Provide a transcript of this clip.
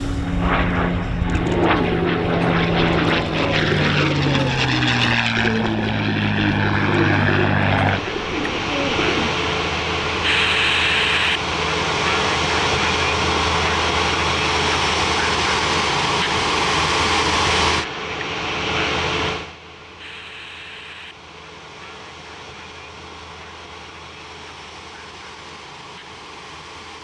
(no speech)